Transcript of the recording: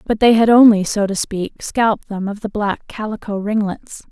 but they had only, so to speak, scalped them of the black calico ringlets.